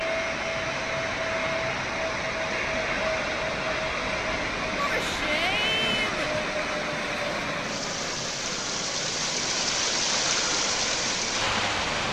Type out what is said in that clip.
(no speech)